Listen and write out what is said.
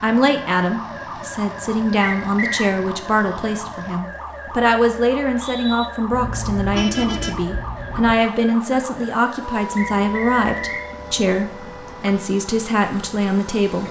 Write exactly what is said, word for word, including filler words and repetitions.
"I'm late, Adam," he said, sitting down on the chair which Bartle placed for him. "But I was later in setting off from Broxton than I intended to be, and I have been incessantly occupied since I have arrived. Chair," and seized his hat which lay on the table.